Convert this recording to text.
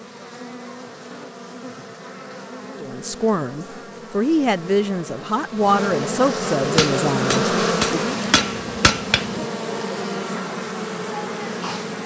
Edwin squirmed, for he had visions of hot water and soap suds in his eyes.